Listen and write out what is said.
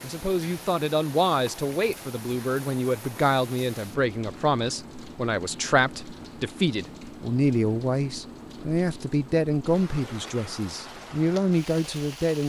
I suppose you thought it unwise to wait for the Bluebird when you had beguiled me into breaking a promise, when I was trapped, defeated. Well, nearly always. They have to be dead and gone people's dresses. And you'll only go to the dead and